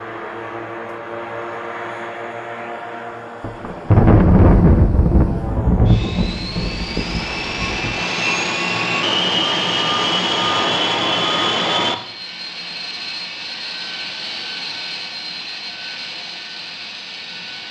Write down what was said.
(no speech)